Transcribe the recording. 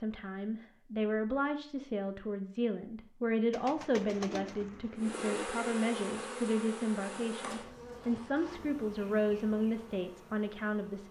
some time, they were obliged to sail towards Zealand, where it had also been neglected to concert proper measures for their disembarkation, and some scruples arose among the states on account of the